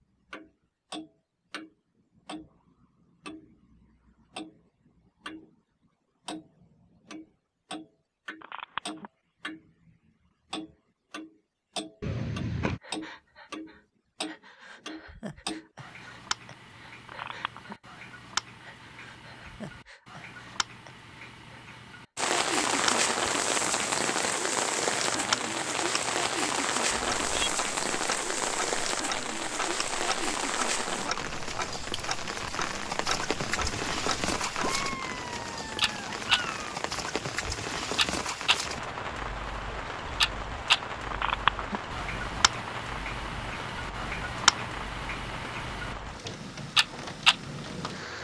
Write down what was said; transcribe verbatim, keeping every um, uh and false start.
(no speech)